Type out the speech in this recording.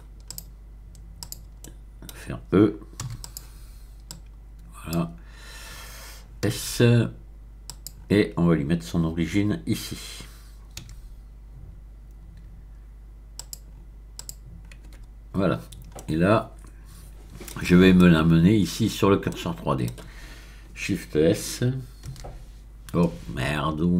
Faire E. Voilà. S. Et on va lui mettre son origine ici. Voilà. Et là, je vais me l'amener ici sur le curseur 3D. Shift S. Oh merde.